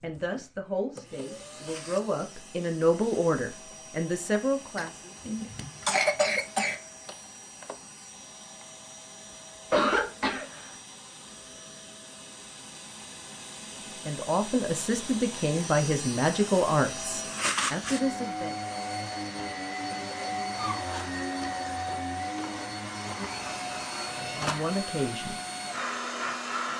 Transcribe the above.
and thus the whole state will grow up in a noble order, and the several classes and often assisted the king by his magical arts. After this event, on one occasion,